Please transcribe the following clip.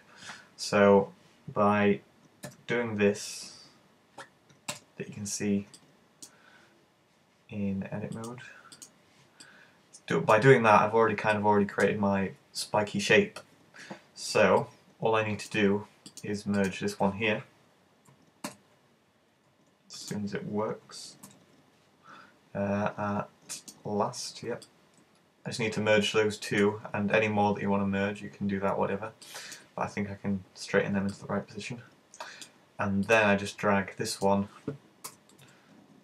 So by doing this, that you can see in edit mode, by doing that I've already created my spiky shape. So all I need to do is merge this one here as soon as it works. At last, yep. I just need to merge those two, and any more that you want to merge you can do that, whatever. But I think I can straighten them into the right position. And then I just drag this one